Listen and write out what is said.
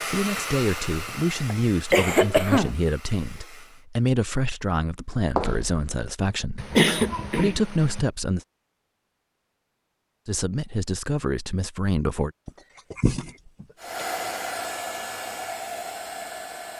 For the next day or two, Lucian mused over the information he had obtained, and made a fresh drawing of the plan for his own satisfaction. But he took no steps to submit his discoveries to Miss Vrain before...